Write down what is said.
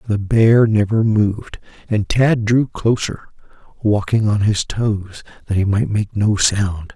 The bear never moved, and Tad drew closer, walking on his toes that he might make no sound.